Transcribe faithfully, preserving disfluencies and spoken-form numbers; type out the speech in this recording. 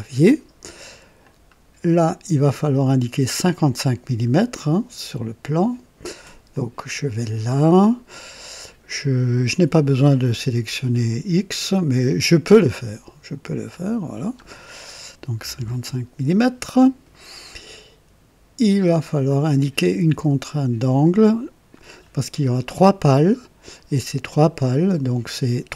Là, il va falloir indiquer cinquante-cinq millimètres hein, sur le plan. Donc, je vais là. Je, je n'ai pas besoin de sélectionner X, mais je peux le faire. Je peux le faire, voilà. Donc, cinquante-cinq millimètres. Il va falloir indiquer une contrainte d'angle, parce qu'il y aura trois pales. Et ces trois pales, donc c'est